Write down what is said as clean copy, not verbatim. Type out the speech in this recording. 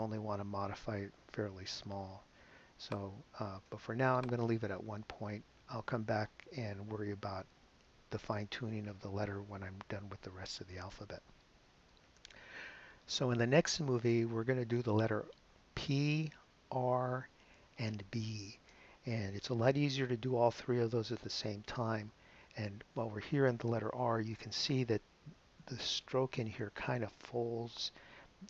only want to modify it fairly small. So, but for now, I'm going to leave it at 1 point. I'll come back and worry about the fine-tuning of the letter when I'm done with the rest of the alphabet. So in the next movie, we're going to do the letter P, R, and B. And it's a lot easier to do all three of those at the same time. And while we're here in the letter R, you can see that the stroke in here kind of folds